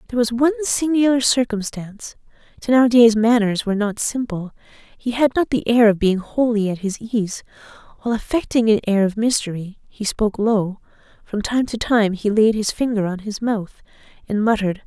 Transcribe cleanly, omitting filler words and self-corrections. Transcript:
There was one singular circumstance. Thénardier's manners were not simple. He had not the air of being wholly at his ease. While affecting an air of mystery, he spoke low. From time to time he laid his finger on his mouth, and muttered